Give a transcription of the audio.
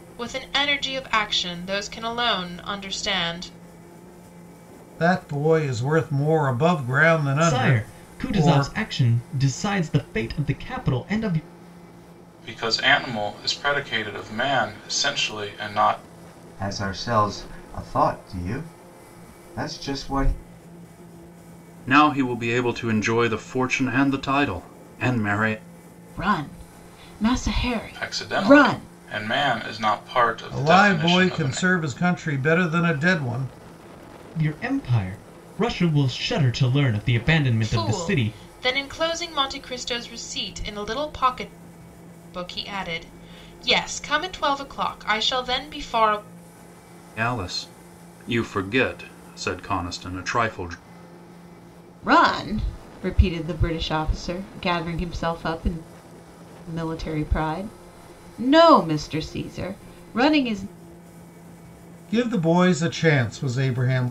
with an energy of action those can alone understand. That boy is worth more above ground than under. Sire, Kutuzov's action decides the fate of the capital and of... Because animal is predicated of man, essentially, and not... As ourselves a thought, do you? That's just what... Now he will be able to enjoy the fortune and the title, and marry... Run! Massa Harry! Accidentally. Run! And man is not part of the definition. A live boy can serve his country better than a dead one. Your empire. Russia will shudder to learn of the abandonment of the city. Then enclosing Monte Cristo's receipt in a little pocket book, he added, Yes, come at 12 o'clock. I shall then be far... Alice, you forget, said Coniston, a trifle... Run, repeated the British officer, gathering himself up in military pride. No, Mr. Caesar, running is... Give the boys a chance, was Abraham